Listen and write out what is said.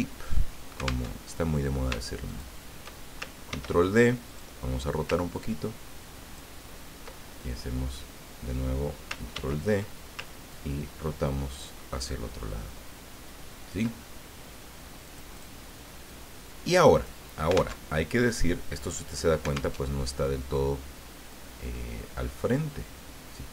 como está muy de moda decirlo. Control D, vamos a rotar un poquito y hacemos de nuevo control D y rotamos hacia el otro lado, ¿sí? Y ahora hay que decir, esto si usted se da cuenta pues no está del todo al frente, ¿sí?